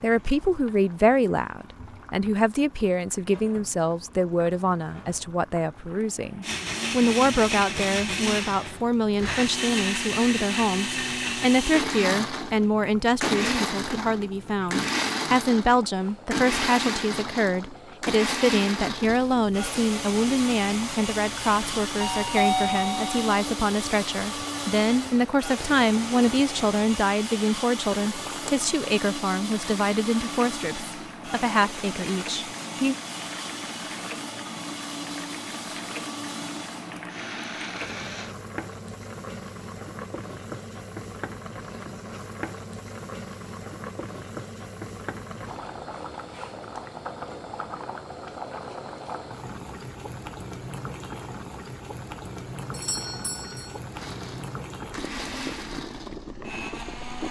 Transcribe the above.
There are people who read very loud, and who have the appearance of giving themselves their word of honour as to what they are perusing. When the war broke out, there were about 4 million French families who owned their homes, and the thriftier and more industrious people could hardly be found. As in Belgium, the first casualties occurred, it is fitting that here alone is seen a wounded man and the Red Cross workers are caring for him as he lies upon a stretcher. Then, in the course of time, one of these children died leaving 4 children. His 2-acre farm was divided into 4 strips of a ½ acre each.